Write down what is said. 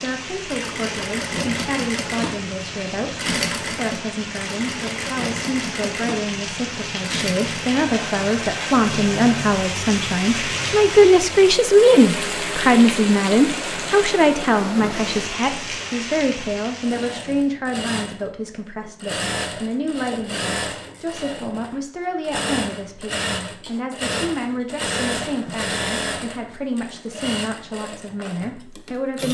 Garden was cultivated and studied the garden industry about for a pleasant garden, but flowers seem to grow brighter in the simplified shade than other flowers that flaunt in the unhallowed sunshine. My goodness gracious me! Cried Mrs. Madden. How should I tell, my precious pet? He was very pale, and there were strange hard lines about his compressed lips, and a new light in his eyes. Joseph Wilmot was thoroughly at home with his patron, and as the two men were dressed in the same fashion, and had pretty much the same nonchalance of manner, it would have been